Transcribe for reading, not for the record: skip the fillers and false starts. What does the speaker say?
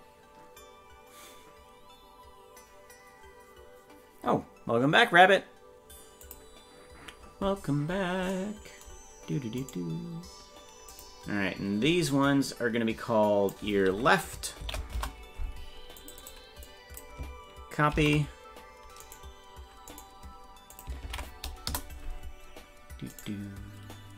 Oh, welcome back, Rabbit. Welcome back. Do-do-do-do. Alright, and these ones are going to be called your left copy. Do-do.